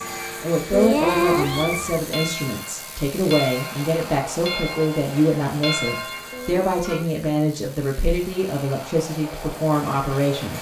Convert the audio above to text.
Oh, with Philip only on one set of instruments, take it away and get it back so quickly that you would not miss it, thereby taking advantage of the rapidity of electricity to perform operations.